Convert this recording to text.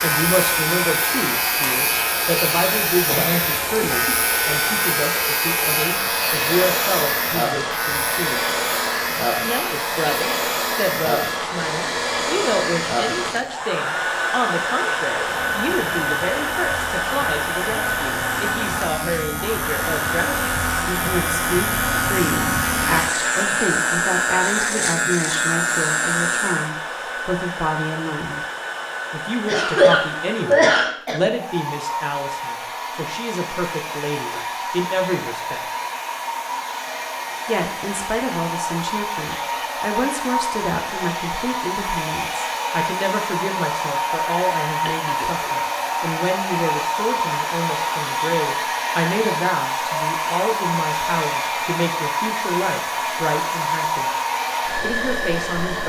And we must remember too, that the Bible gives man his privilege and teaches us to treat others as we ourselves deserve to be treated. Notice, brother, said Rose, smiling, you don't wish any such thing. On the contrary, you would be the very first to fly to the rescue if you saw her in danger of drowning. You would speak, breathe, act, or think without adding to the admiration I feel for your charm, both of body and mind. If you wish to copy anyone, let it be Miss Allison, for she is a perfect lady in every respect. Yet, in spite of all this enchantment, I once more stood out for my complete independence. I can never forgive myself for all I have made you suffer, and when you were restored to me almost from the grave, I made a vow to do all in my power to make your future life bright and happy. Putting her face on his